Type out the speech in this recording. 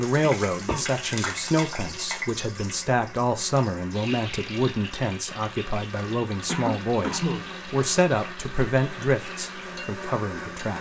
The railroad were sections of snow fence which had been stacked all summer in romantic wooden tents occupied by roving small boys, were set up to prevent drifts from covering the track.